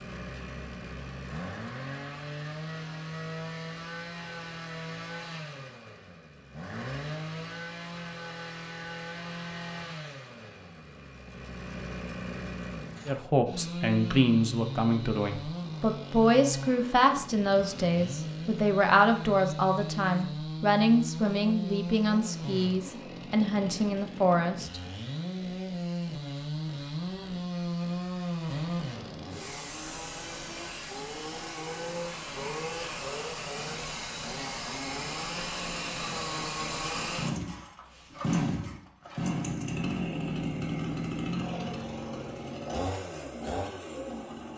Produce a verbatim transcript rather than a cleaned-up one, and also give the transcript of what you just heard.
Their hopes and dreams were coming to ruin. But boys grew fast in those days, for they were out of doors all the time, running, swimming, leaping on skis, and hunting in the forest.